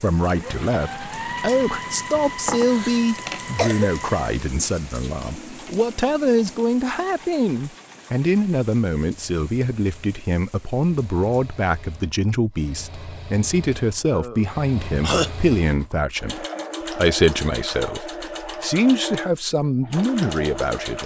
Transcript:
from right to left. "Oh, stop, Sylvie!" Juno cried in sudden alarm. "Whatever is going to happen?" And in another moment Sylvie had lifted him upon the broad back of the gentle beast, and seated herself behind him, pillion fashion. I said to myself, "Seems to have some memory about it,